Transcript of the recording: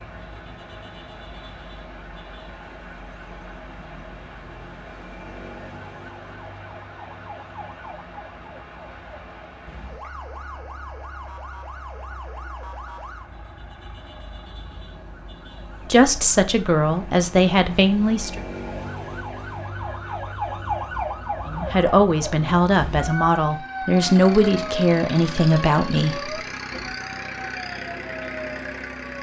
Just such a girl as they had vainly striven had always been held up as a model. There's nobody to care anything about me.